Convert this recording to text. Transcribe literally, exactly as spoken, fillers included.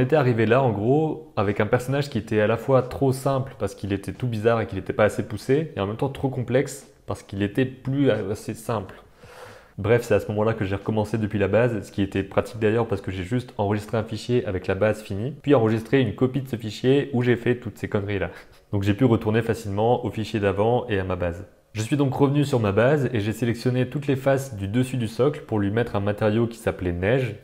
J'étais arrivé là en gros avec un personnage qui était à la fois trop simple parce qu'il était tout bizarre et qu'il n'était pas assez poussé, et en même temps trop complexe parce qu'il était plus assez simple. Bref, c'est à ce moment-là que j'ai recommencé depuis la base, ce qui était pratique d'ailleurs parce que j'ai juste enregistré un fichier avec la base finie, puis enregistré une copie de ce fichier où j'ai fait toutes ces conneries-là. Donc j'ai pu retourner facilement au fichier d'avant et à ma base. Je suis donc revenu sur ma base et j'ai sélectionné toutes les faces du dessus du socle pour lui mettre un matériau qui s'appelait neige.